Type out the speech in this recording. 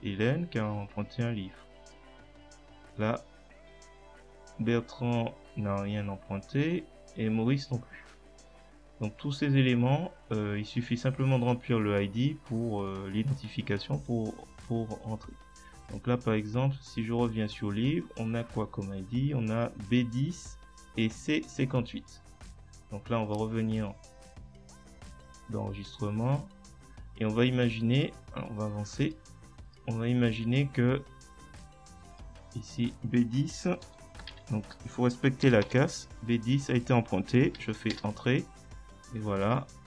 Hélène qui a emprunté un livre. Là, Bertrand n'a rien emprunté et Maurice non plus. Donc tous ces éléments, il suffit simplement de remplir le ID pour l'identification pour entrer. Donc là par exemple, si je reviens sur le livre, on a quoi comme ID? On a B10 et C58. Donc là on va revenir dans enregistrement et on va imaginer, alors on va avancer, on va imaginer que ici B10, donc il faut respecter la casse, B10 a été emprunté, je fais entrer et voilà,